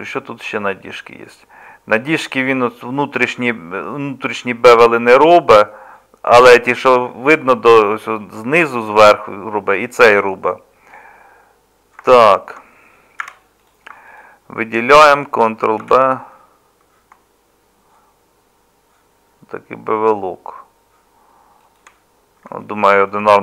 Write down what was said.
що тут ще на діжки є? На діжки він от внутрішні бевели не робить, але ті, що видно, ось, знизу, зверху робить, і цей робить. Так. Виділяємо, Ctrl-B. Такий бевелок. Думаю, одинарно.